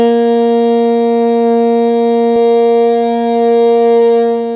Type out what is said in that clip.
(no speech)